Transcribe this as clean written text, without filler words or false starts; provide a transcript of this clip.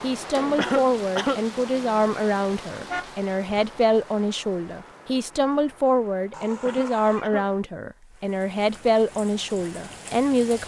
He stumbled forward and put his arm around her, and her head fell on his shoulder. He stumbled forward and put his arm around her, and her head fell on his shoulder. End music.